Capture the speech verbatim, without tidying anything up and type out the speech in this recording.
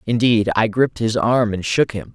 Indeed, I gripped his arm and shook him.